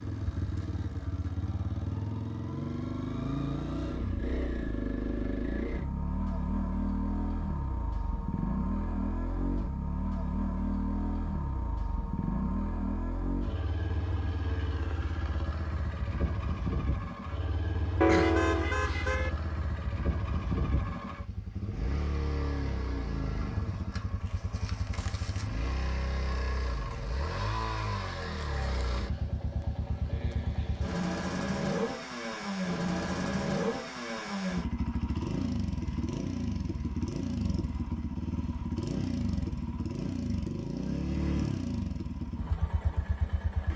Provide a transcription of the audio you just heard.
(no speech)